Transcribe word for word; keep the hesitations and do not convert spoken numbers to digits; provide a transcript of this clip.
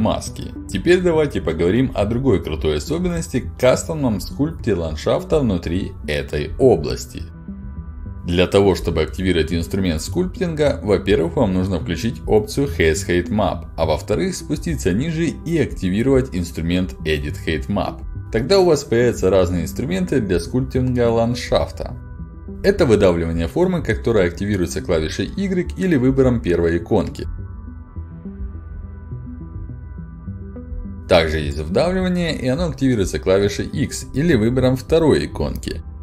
маски. Теперь давайте поговорим о другой крутой особенности – кастомном скульпте ландшафта внутри этой области. Для того, чтобы активировать инструмент скульптинга, во-первых, вам нужно включить опцию Has Height Map, а во-вторых, спуститься ниже и активировать инструмент Edit Height Map. Тогда у вас появятся разные инструменты для скульптинга ландшафта. Это выдавливание формы, которая активируется клавишей Y или выбором первой иконки. Также есть вдавливание, и оно активируется клавишей X или выбором второй иконки.